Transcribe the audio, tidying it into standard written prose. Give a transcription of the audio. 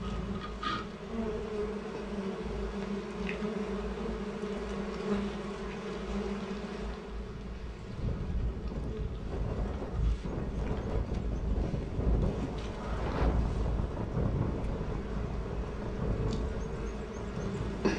(no speech)